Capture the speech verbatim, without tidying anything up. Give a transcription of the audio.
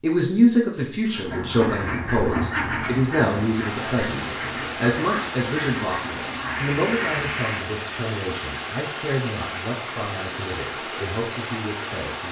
It was music of the future when Chopin composed. It is now music of the present, as much as Richard Wagner's. From the moment I had come to this determination, I cared not what crime I committed, in hopes that he would say